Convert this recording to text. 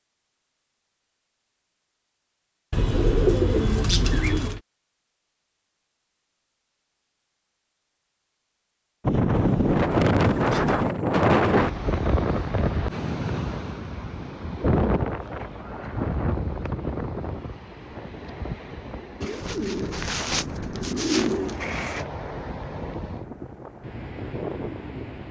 (no speech)